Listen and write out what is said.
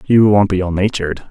You won't be ill-natured.